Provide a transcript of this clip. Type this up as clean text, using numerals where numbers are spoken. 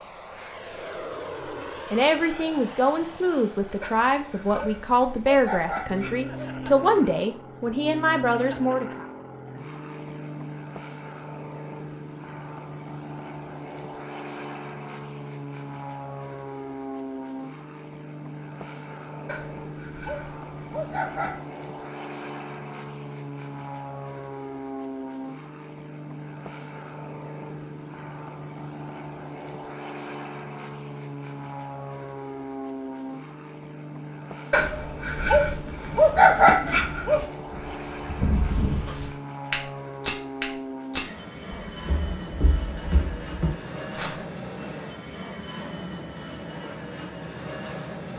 And everything was going smooth with the tribes of what we called the Beargrass country, till one day when he and my brothers Mordecai